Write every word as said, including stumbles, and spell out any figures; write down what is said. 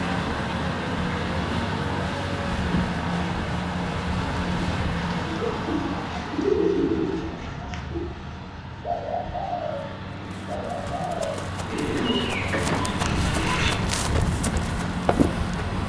(no speech)